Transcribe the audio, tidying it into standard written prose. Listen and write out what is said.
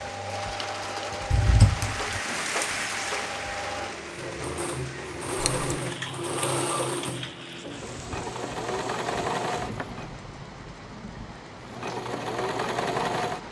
(no speech)